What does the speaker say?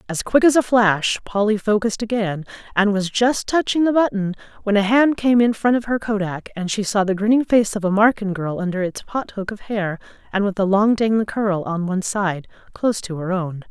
As quick as a flash, Polly focused again and was just touching the button when a hand came in front of her Kodak and she saw the grinning face of a Marken girl under its pot hook of hair and with a long dangling curl on one side, close to her own.